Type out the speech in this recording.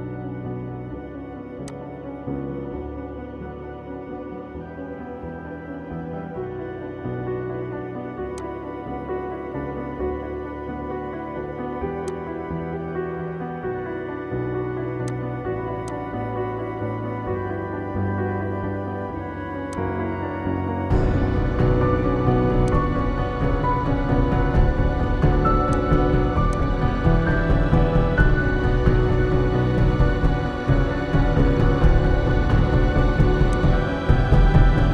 (no speech)